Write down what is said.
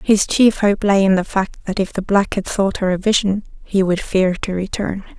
His chief hope lay in the fact that if the Black had thought her a vision, he would fear to return.